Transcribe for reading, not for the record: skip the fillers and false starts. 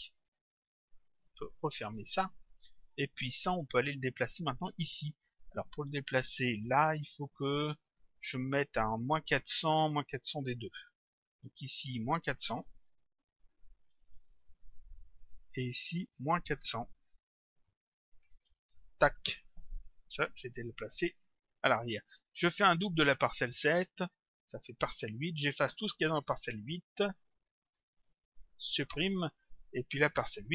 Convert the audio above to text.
On peut refermer ça. Et puis ça, on peut aller le déplacer maintenant ici. Alors pour le déplacer, là, il faut que je mette un -400 des deux. Donc ici, -400. Et ici, -400. Tac. Ça, j'ai déplacé à l'arrière. Je fais un double de la parcelle 7. Ça fait parcelle 8. J'efface tout ce qu'il y a dans la parcelle 8. Supprime. Et puis la parcelle 8.